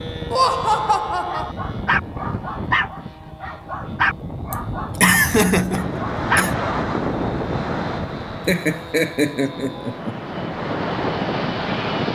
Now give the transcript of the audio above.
(no speech)